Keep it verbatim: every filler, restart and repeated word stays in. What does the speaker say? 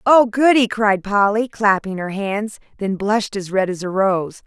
"Oh, goody!" cried Polly, clapping her hands, then blushed as red as a rose.